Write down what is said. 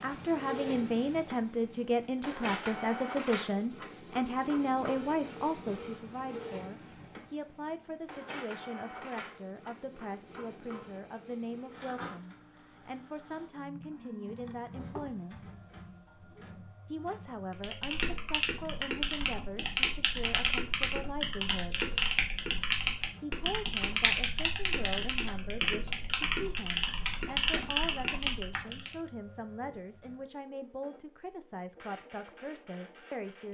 After having in vain attempted to get into practice as a physician, and having now a wife also to provide for, he applied for the situation of corrector of the press to a printer of the name of Wilkins, and for some time continued in that employment. He was, however, unsuccessful in his endeavours to secure a comfortable livelihood. He told him that a certain girl in Hamburg wished to see him, and for all recommendation showed him some letters in which I made bold to criticise Klopstock's verses very seriously.